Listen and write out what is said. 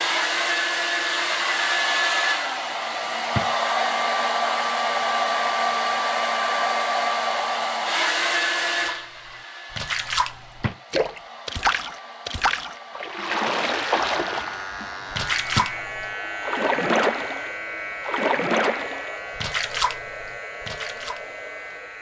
(no speech)